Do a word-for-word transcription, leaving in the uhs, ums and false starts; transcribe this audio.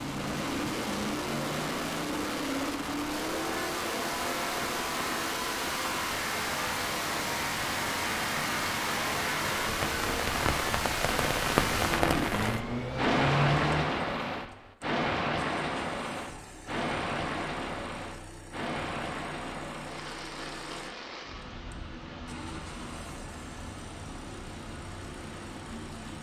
(no speech)